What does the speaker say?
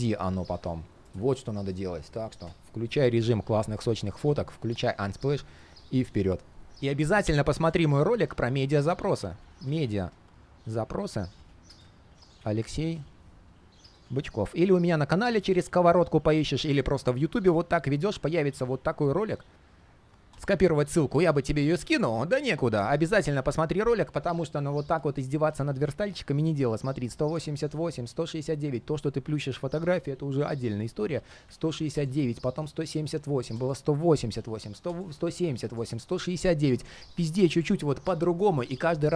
оно потом. Вот что надо делать. Так что включай режим классных сочных фоток, включай Unsplash и вперед. И обязательно посмотри мой ролик про медиазапросы. Медиазапросы. Алексей Бычков. Или у меня на канале через сковородку поищешь, или просто в ютубе вот так ведешь, появится вот такой ролик. Скопировать ссылку, я бы тебе ее скинул, да некуда. Обязательно посмотри ролик, потому что ну вот так вот издеваться над верстальщиками не дело. Смотри, 188, 169, то, что ты плющишь фотографии, это уже отдельная история. 169, потом 178, было 188, 178, 169. Везде чуть-чуть вот по-другому, и каждый раз